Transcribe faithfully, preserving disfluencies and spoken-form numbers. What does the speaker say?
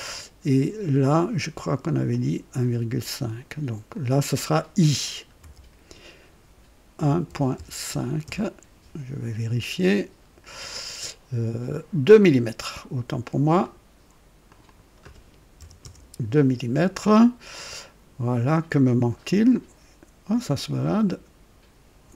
Et là, je crois qu'on avait dit un virgule cinq. Donc là, ce sera I. un virgule cinq. Je vais vérifier. Euh, deux millimètres. Autant pour moi. deux millimètres. Voilà. Que me manque-t-il? Oh, ça se balade.